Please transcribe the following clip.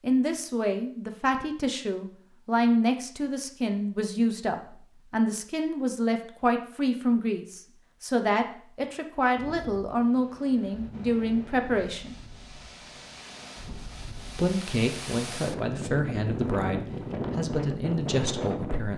In this way, the fatty tissue lying next to the skin was used up, and the skin was left quite free from grease, so that it required little or no cleaning during preparation. Plum cake, when cut by the fair hand of the bride, has but an indigestible appearance.